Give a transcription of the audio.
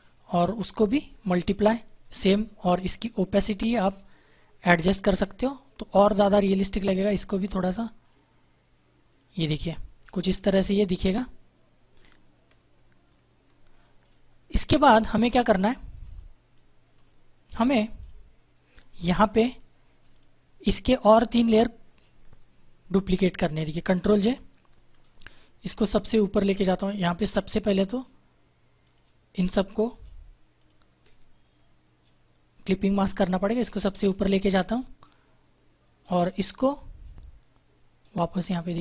और उसको भी मल्टीप्लाई सेम, और इसकी ओपेसिटी आप एडजस्ट कर सकते हो तो और ज़्यादा रियलिस्टिक लगेगा। इसको भी थोड़ा सा, ये देखिए कुछ इस तरह से ये दिखेगा। इसके बाद हमें क्या करना है, हमें यहाँ पे इसके और 3 लेयर डुप्लीकेट करने हैं। देखिए कंट्रोल जे, इसको सबसे ऊपर लेके जाता हूँ। यहाँ पे सबसे पहले तो इन सबको क्लिपिंग मास्क करना पड़ेगा, इसको सबसे ऊपर लेके जाता हूँ और इसको वापस यहाँ पे